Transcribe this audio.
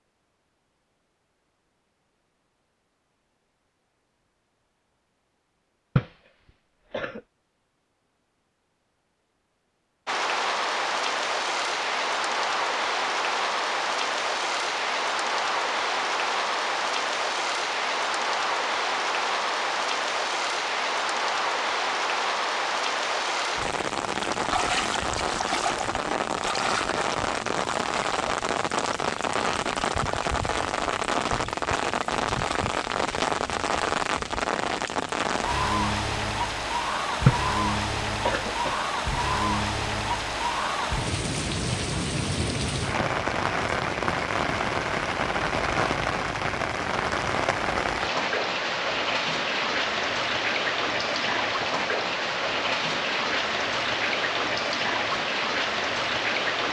(no speech)